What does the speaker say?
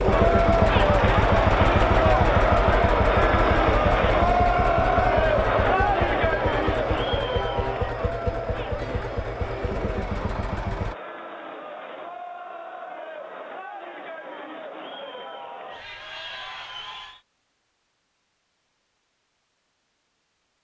(no speech)